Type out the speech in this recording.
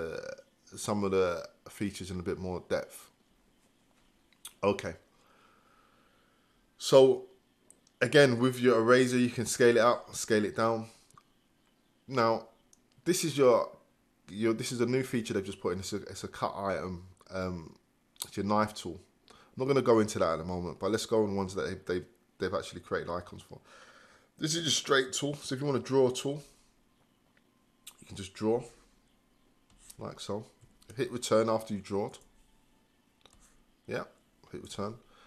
some of the features in a bit more depth. Okay. So again, with your eraser, you can scale it up, scale it down. Now, this is this is a new feature they've just put in. It's a cut item. It's your knife tool. I'm not going to go into that at the moment, but let's go on ones that they've actually created icons for. This is your straight tool. So if you want to draw a tool, you can just draw like so. Hit return after you drawed. Yeah, hit return.